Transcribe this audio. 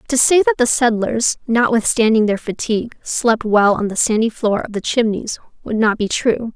To say that the settlers, notwithstanding their fatigue, slept well on the sandy floor of the chimneys would not be true.